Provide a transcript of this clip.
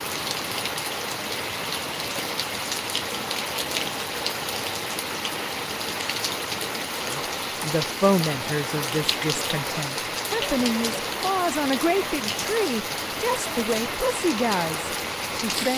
The fomenters of this discontent. Happening his paws on a great big tree, just the way Pussy does. She said,